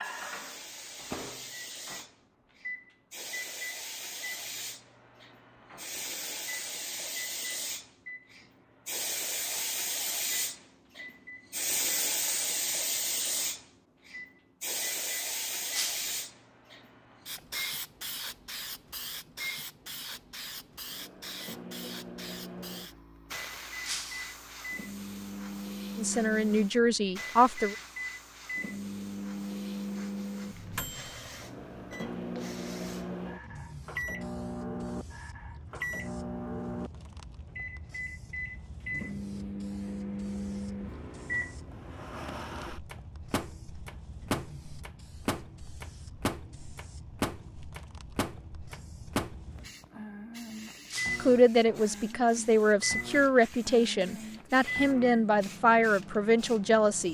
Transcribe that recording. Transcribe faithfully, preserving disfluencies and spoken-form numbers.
Center in New Jersey, off the concluded that it was because they were of secure reputation, not hemmed in by the fire of provincial jealousy.